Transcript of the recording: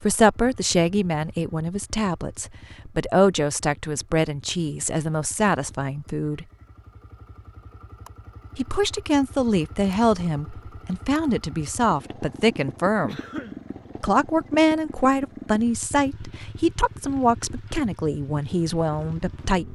For supper, the Shaggy Man ate one of his tablets, but Ojo stuck to his bread and cheese as the most satisfying food. He pushed against the leaf that held him and found it to be soft but thick and firm. Clockwork Man and quite a funny sight. He talks and walks mechanically when he's wound up tight.